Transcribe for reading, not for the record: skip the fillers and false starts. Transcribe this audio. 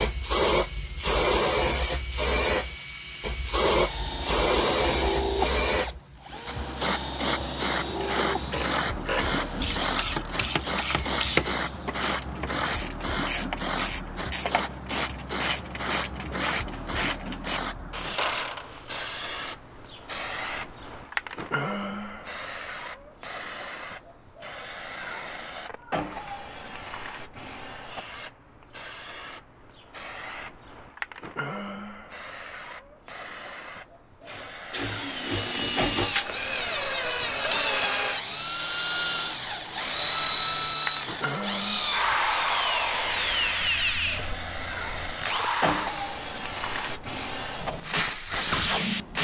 (no speech)